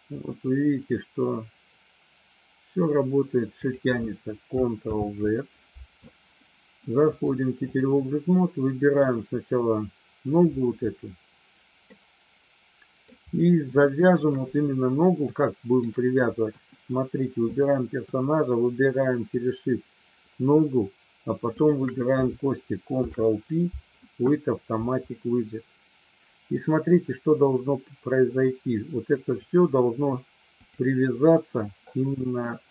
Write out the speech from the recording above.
Вот вы видите, что все работает, все тянется. Ctrl-Z. Заходим теперь в Object Mode, выбираем сначала ногу вот эту. И завяжем вот именно ногу, как будем привязывать. Смотрите, выбираем персонажа, выбираем через Shift ногу, а потом выбираем кости. Ctrl-P, With Automatic Widget. И смотрите, что должно произойти. Вот это все должно привязаться именно